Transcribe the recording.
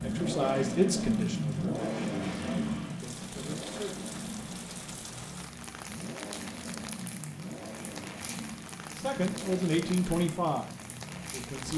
exercised its conditional protection. Second was in 1825.